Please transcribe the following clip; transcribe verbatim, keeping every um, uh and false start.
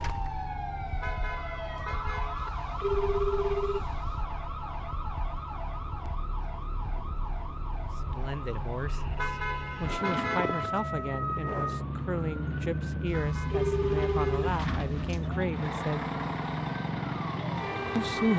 Splendid horses. When she was quite herself again, and was curling Jip's ears as he lay upon her lap, I became grave and said, "Oh, Sue,